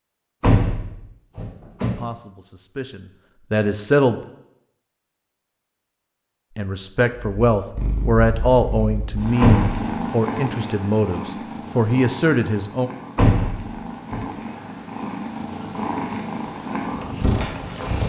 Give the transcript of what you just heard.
possible suspicion that his settled and respect for wealth were at all owing to mean or interested motives, for he asserted his own